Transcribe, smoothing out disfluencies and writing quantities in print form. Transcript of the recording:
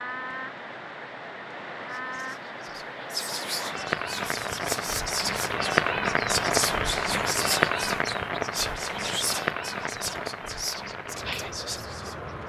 (no speech)